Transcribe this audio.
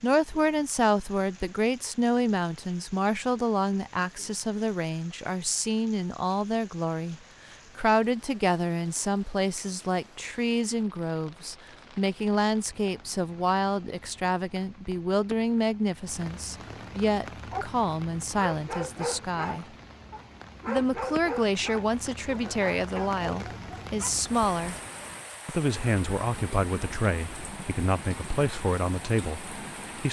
Northward and southward, the great snowy mountains marshaled along the axis of the range are seen in all their glory, crowded together in some places like trees in groves, making landscapes of wild, extravagant, bewildering magnificence, yet calm and silent as the sky. The McClure Glacier, once a tributary of the Lyell, is smaller. Both of his hands were occupied with the tray. He could not make a place for it on the table. He